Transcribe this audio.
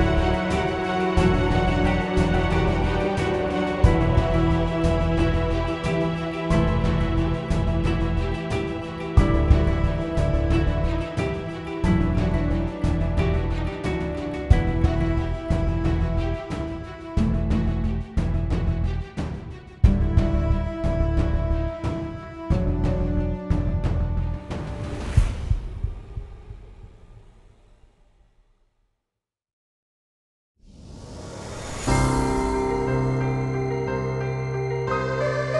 (no speech)